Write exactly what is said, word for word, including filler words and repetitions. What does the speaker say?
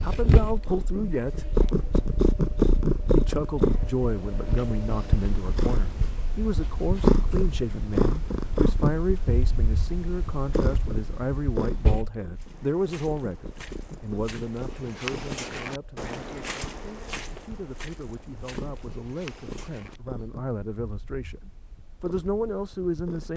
Haven't thou pulled through yet?" He chuckled with joy when Montgomery knocked him into a corner. He was a coarse, clean-shaven man, whose fiery face made a singular contrast with his ivory white bald head. There was his whole record, and was it enough to encourage him to stand up to the master's question? The sheet of the paper which he held up was a lake of print around an islet of illustration. "For there's no one else who is in the same